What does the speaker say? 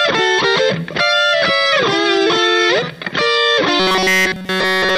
(no speech)